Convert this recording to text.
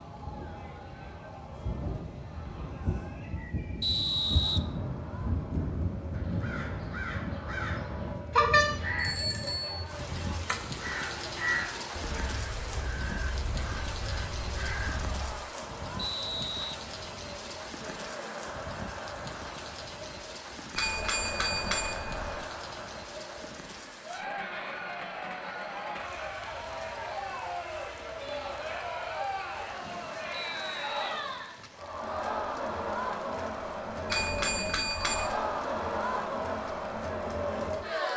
(no speech)